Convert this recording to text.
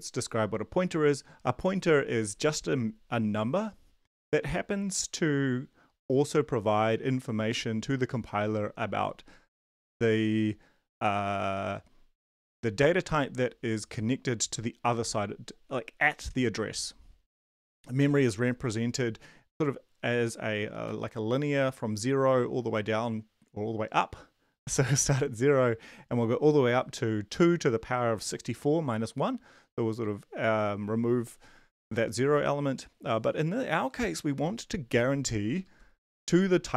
Let's describe what a pointer is. A pointer is just a number that happens to also provide information to the compiler about the data type that is connected to the other side, like at the address. Memory is represented sort of as like a linear from 0 all the way down or all the way up. So start at 0 and we'll go all the way up to 2 to the power of 64 minus 1. So we'll sort of remove that 0 element. But in our case, we want to guarantee to the type